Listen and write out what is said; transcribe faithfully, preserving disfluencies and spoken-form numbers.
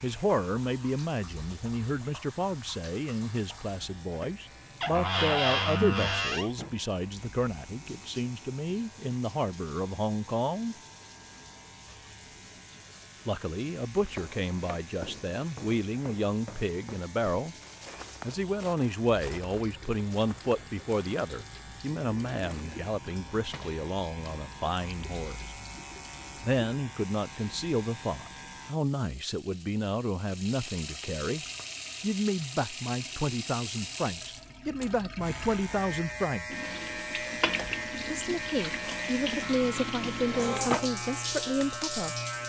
His horror may be imagined when he heard Mister Fogg say in his placid voice, "But there are other vessels besides the Carnatic, it seems to me, in the harbor of Hong Kong." Luckily, a butcher came by just then, wheeling a young pig in a barrow. As he went on his way, always putting one foot before the other, he met a man galloping briskly along on a fine horse. Then he could not conceal the thought, how nice it would be now to have nothing to carry. "Give me back my twenty thousand francs. Give me back my twenty thousand francs." "Mister McKee, you look at me as if I had been doing something desperately improper."